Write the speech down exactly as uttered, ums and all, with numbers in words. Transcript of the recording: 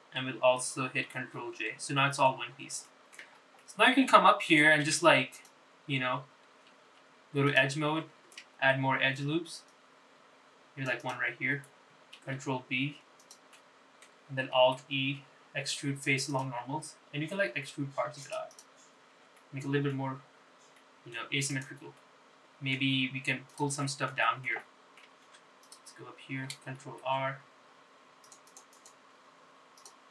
and we'll also hit control J. So now it's all one piece. So now you can come up here and just like, you know, go to edge mode, add more edge loops. Here's like one right here. Control B, and then Alt E, extrude face along normals, and you can like extrude parts of it out. Make it a little bit more, you know, asymmetrical. Maybe we can pull some stuff down here. Let's go up here, Control R.